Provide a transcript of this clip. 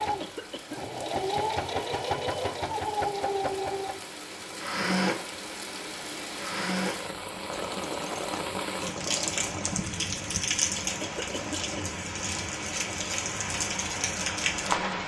(no speech)